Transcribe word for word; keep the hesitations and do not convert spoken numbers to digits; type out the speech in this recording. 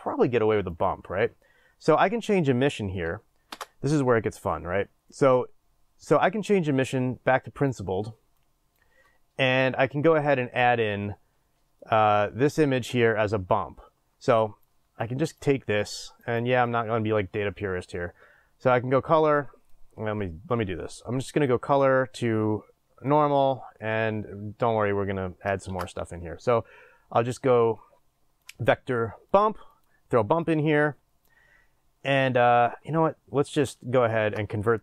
probably get away with a bump, right? So I can change emission here. This is where it gets fun, right? So, so I can change emission back to principled, and I can go ahead and add in uh, this image here as a bump. So I can just take this, and yeah, I'm not going to be like data purist here. So I can go color. Let me let me do this. I'm just going to go color to normal, and don't worry, we're going to add some more stuff in here. So I'll just go vector bump, throw a bump in here, and uh, you know what? Let's just go ahead and convert